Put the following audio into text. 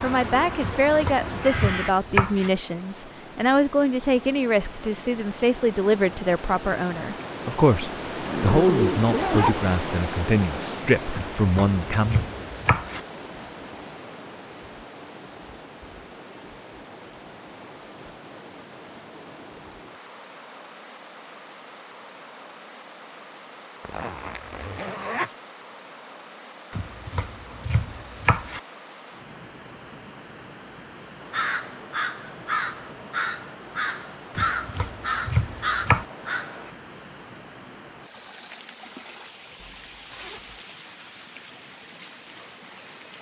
for my back had fairly got stiffened about these munitions, and I was going to take any risk to see them safely delivered to their proper owner. Of course, the whole was not photographed in a continuous strip from one camera.